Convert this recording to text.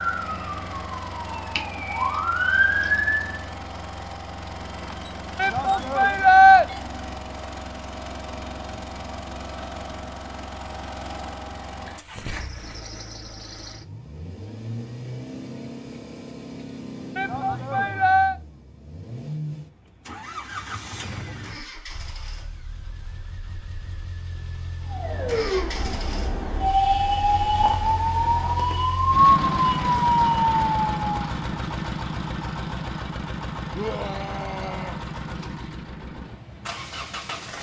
(no speech)